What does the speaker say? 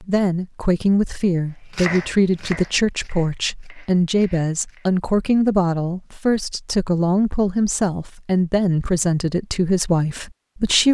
Then, quaking with fear, they retreated to the church porch, and Jabez, uncorking the bottle, first took a long pull himself and then presented it to his wife. But she